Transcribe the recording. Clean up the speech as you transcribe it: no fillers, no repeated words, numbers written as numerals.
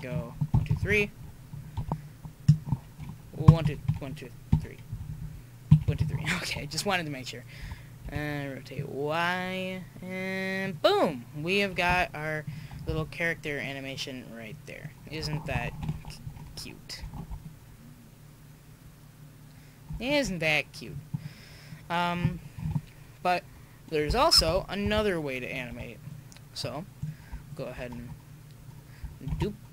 Go 1, 2, 3. 1, 2, 3. 1, 2, 3. Okay, just wanted to make sure. Rotate Y, and boom! We have got our little character animation right there. Isn't that cute? Isn't that cute? But there's also another way to animate. So, go ahead and